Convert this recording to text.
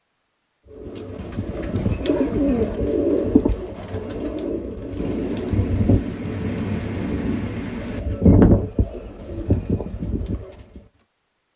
(no speech)